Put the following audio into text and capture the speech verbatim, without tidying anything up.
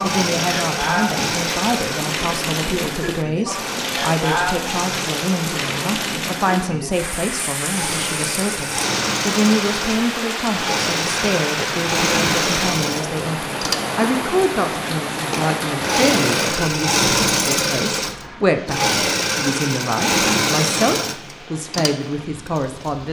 Although they had not found anything farther than a possible appeal to the Greys, either to take charge of the ruins of Nora, or find some safe place for her until she was certain, Virginia was painfully conscious of the stare that greeted her and her companion as they entered. I record Doctor Jones's argument clearly upon this particular place, where perhaps he was in the right. Myself was favoured with his correspondence.